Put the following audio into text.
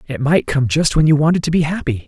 It might come just when you want it to be happy.